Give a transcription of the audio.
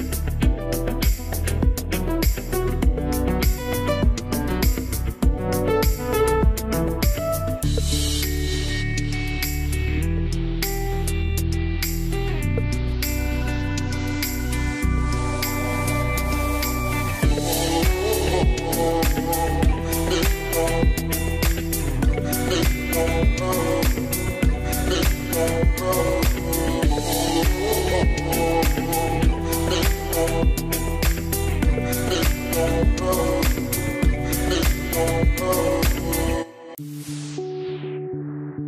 (no speech)